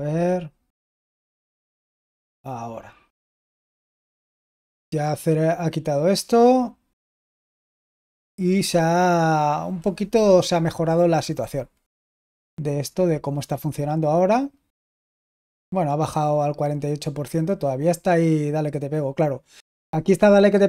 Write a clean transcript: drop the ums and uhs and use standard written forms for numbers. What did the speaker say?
A ver. Ahora. Ya ha quitado esto. Y se ha un poquito se ha mejorado la situación de esto, de cómo está funcionando ahora. Bueno, ha bajado al 48%, todavía está ahí, dale que te pego, claro. Aquí está dale que te